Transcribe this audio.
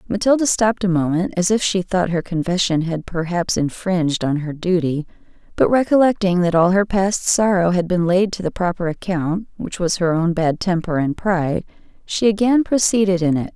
Matilda stopped a moment, as if she thought her confession had perhaps infringed on her duty, but recollecting that all her past sorrow had been laid to the proper account, which was her own bad temper and pride, she again proceeded in it.